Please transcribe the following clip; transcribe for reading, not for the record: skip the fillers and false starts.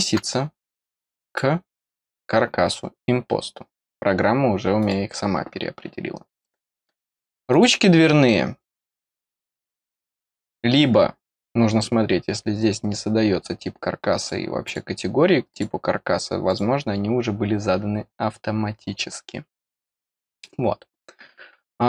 относиться к каркасу импосту. Программа уже у меня их сама переопределила. Ручки дверные. Либо нужно смотреть, если здесь не задается тип каркаса и вообще категории к типу каркаса, возможно, они уже были заданы автоматически. Вот.